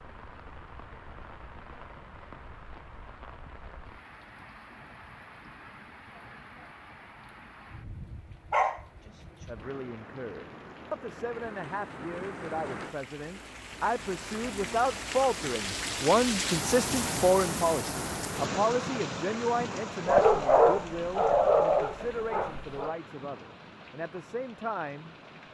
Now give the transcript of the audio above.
Have really incurred. About the 7.5 years that I was president, I pursued without faltering one consistent foreign policy, a policy of genuine international goodwill and a consideration for the rights of others, and at the same time